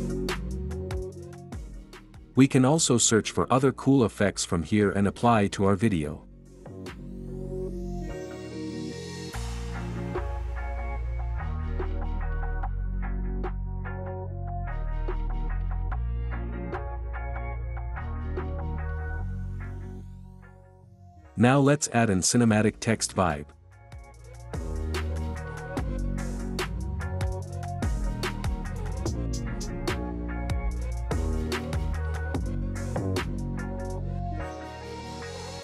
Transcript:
We can also search for other cool effects from here and apply to our video. Now let's add an cinematic text vibe.